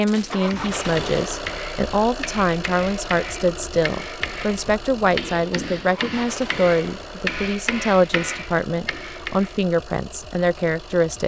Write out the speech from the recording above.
examined the Yankee smudges, and all the time Tarling's heart stood still, for Inspector Whiteside was the recognized authority of the Police Intelligence Department on fingerprints and their characteristics.